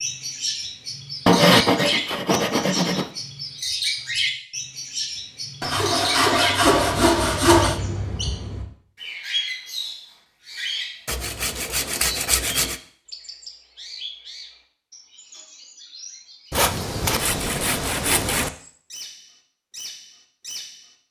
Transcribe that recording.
(no speech)